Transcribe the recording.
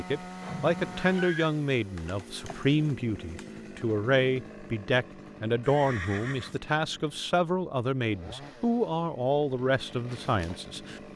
it, like a tender young maiden of supreme beauty, to array, bedeck, and adorn whom is the task of several other maidens, who are all the rest of the sciences,